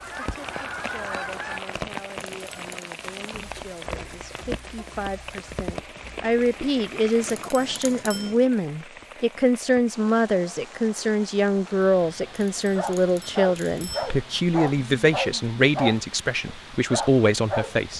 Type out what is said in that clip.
55%. I repeat, it is a question of women. It concerns mothers, it concerns young girls, it concerns little children. Peculiarly vivacious and radiant expression, which was always on her face.